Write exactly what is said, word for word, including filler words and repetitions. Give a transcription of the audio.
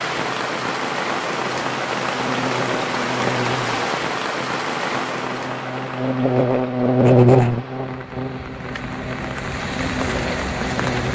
(no speech)